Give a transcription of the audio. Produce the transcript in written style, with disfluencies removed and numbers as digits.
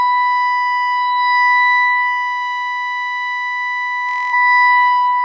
(no speech)